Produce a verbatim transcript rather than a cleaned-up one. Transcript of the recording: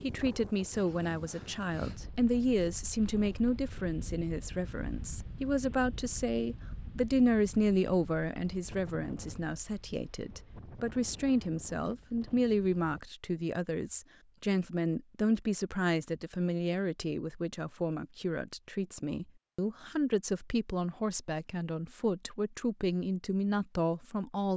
He treated me so when I was a child, and the years seemed to make no difference in his reverence. He was about to say, "The dinner is nearly over, and his reverence is now satiated," but restrained himself and merely remarked to the others, "Gentlemen, don't be surprised at the familiarity with which our former curate treats me." Hundreds of people on horseback and on foot were trooping into Minato from all